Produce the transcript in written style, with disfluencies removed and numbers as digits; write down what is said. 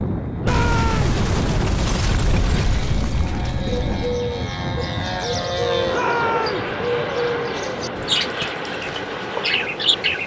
(no speech)